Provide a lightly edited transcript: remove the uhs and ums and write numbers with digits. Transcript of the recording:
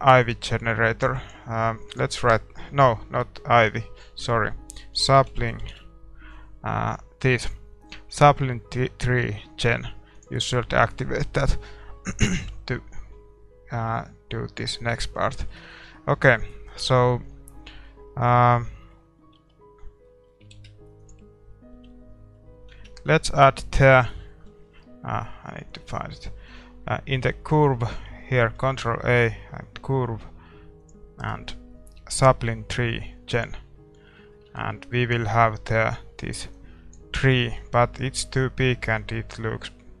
Ivy generator. Let's write, no, not Ivy, sorry, sapling, this sapling tree gen. You should activate that to do this next part. Okay, so let's add the I need to find it in the curve here, Control A and curve and sapling tree gen, and we will have this tree, but it's too big and it looks